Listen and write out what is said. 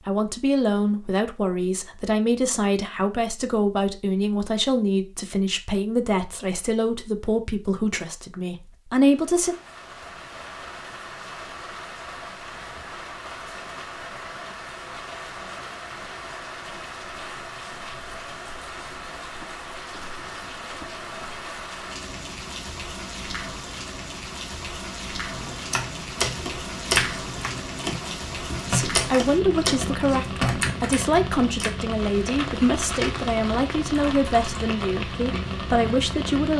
I want to be alone without worries, that I may decide how best to go about earning what I shall need to finish paying the debts that I still owe to the poor people who trusted me. Unable to sit... I wonder which is the correct one. I dislike contradicting a lady, but must state that I am likely to know her better than you, that I wish that you would allow